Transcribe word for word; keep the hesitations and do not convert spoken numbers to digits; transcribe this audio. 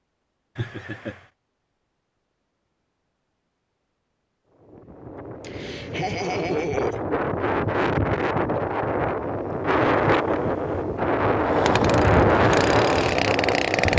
(no speech)